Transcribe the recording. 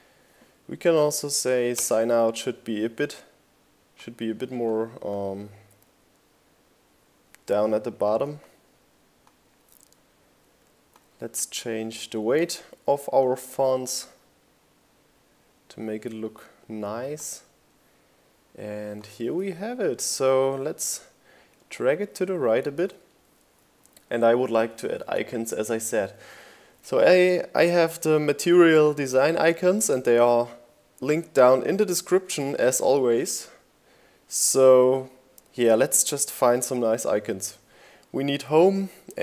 We can also say sign out should be a bit more down at the bottom. Let's change the weight of our fonts to make it look nice. And here we have it. So let's drag it to the right a bit. And I would like to add icons, as I said. So I have the material design icons, and they are linked down in the description as always. So yeah, let's just find some nice icons. We need home